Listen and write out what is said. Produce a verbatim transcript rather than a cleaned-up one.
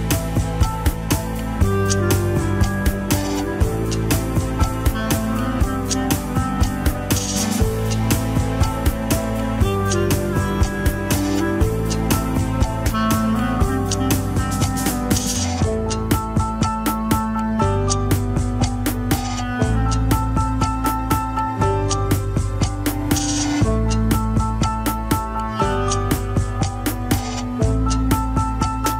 (no speech)